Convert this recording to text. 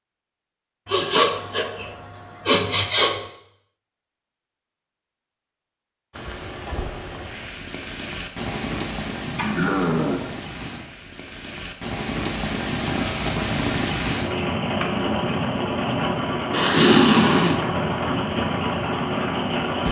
(no speech)